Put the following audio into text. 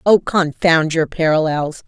Oh, confound your parallels.